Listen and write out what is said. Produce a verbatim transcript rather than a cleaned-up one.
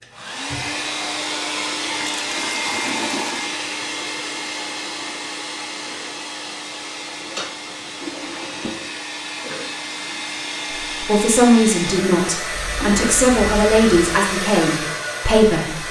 Or for some reason did not, and took several other ladies as they came. Paper.